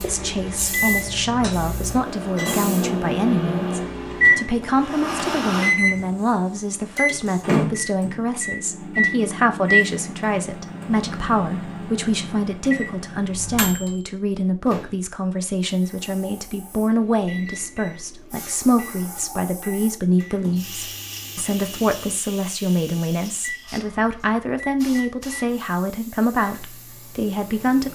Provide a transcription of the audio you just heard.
This chaste, almost shy love was not devoid of gallantry by any means. To pay compliments to the woman whom a man loves is the first method of bestowing caresses, and he is half audacious who tries it. Magic power, which we should find it difficult to understand were we to read in a book these conversations which are made to be borne away and dispersed, like smoke wreaths by the breeze beneath the leaves. Send athwart this celestial maidenliness, and without either of them being able to say how it had come about, they had begun to